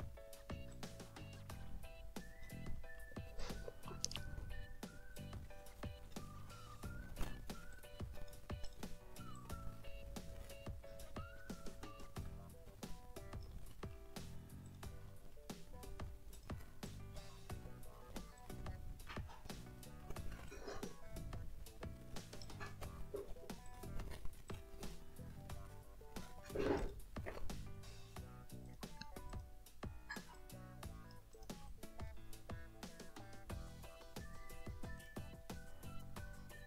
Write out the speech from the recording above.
(no speech)